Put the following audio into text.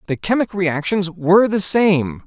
the chemical reactions were the same.